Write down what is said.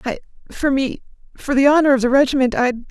For the honor of the regiment, I'd